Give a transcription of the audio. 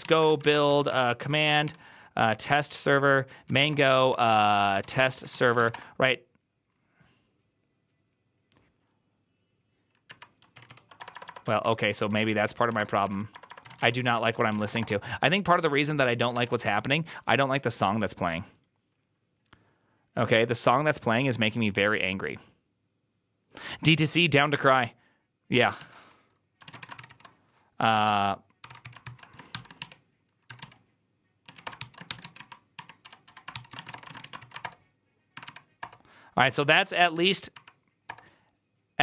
go build command test server, mango test server, right? Well, okay, so maybe that's part of my problem. I do not like what I'm listening to. I think part of the reason that I don't like what's happening, I don't like the song that's playing. Okay, the song that's playing is making me very angry. D2C, down to cry. Yeah. All right, so that's at least